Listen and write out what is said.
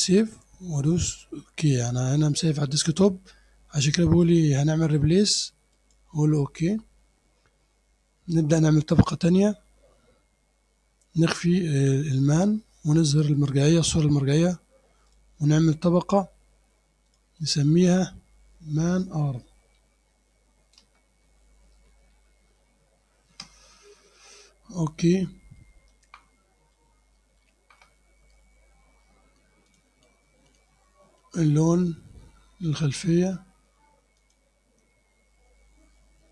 سيف وادوس اوكي. انا هنا مسيف على الديسكتوب عشان كده بقول لي هنعمل ريبليس، اقول اوكي. نبدأ نعمل طبقة تانية، نخفي المان ونظهر المرجعية، الصورة المرجعية، ونعمل طبقة نسميها مان ارم. اوكي اللون الخلفية